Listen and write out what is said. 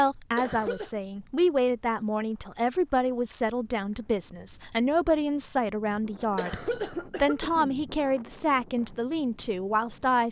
Well, as I was saying, we waited that morning till everybody was settled down to business, and nobody in sight around the yard. Then Tom he carried the sack into the lean to, whilst I